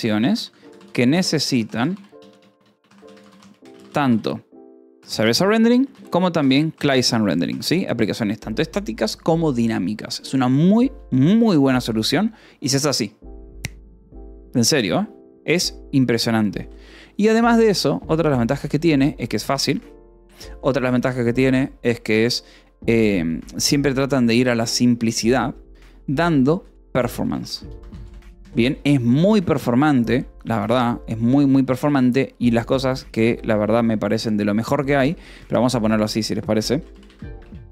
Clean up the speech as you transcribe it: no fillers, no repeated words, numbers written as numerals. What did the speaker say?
que necesitan tanto Server-Side Rendering como también Client-Side Rendering, ¿sí? Aplicaciones tanto estáticas como dinámicas. Es una muy buena solución y se hace así. En serio, ¿eh? Es impresionante. Y además de eso, otra de las ventajas que tiene es que es fácil. Otra de las ventajas que tiene es que siempre tratan de ir a la simplicidad, dando performance. Bien, es muy performante, la verdad, es muy performante y las cosas que la verdad me parecen de lo mejor que hay, pero vamos a ponerlo así si les parece.